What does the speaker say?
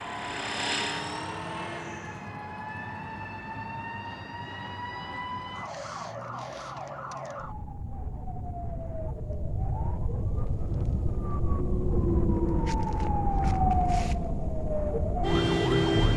(no speech)